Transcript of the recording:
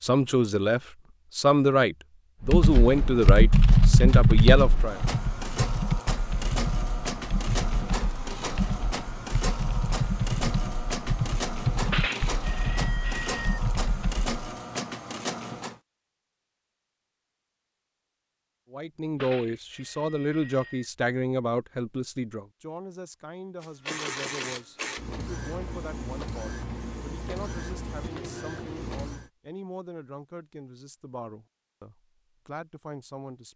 Some chose the left, some the right. Those who went to the right sent up a yell of triumph. Whitening doorways, she saw the little jockey staggering about, helplessly drunk. John is as kind a husband as ever was. He was born for that one pot, but he cannot resist having something on any more than a drunkard can resist the barrow. Glad to find someone to